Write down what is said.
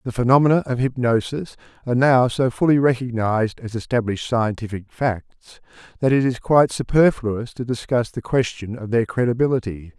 The phenomena of hypnosis are now so fully recognized as established scientific facts that it is quite superfluous to discuss the question of their credibility.